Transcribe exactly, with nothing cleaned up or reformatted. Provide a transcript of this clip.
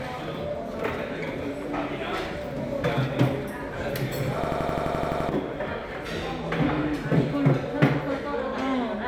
(no speech)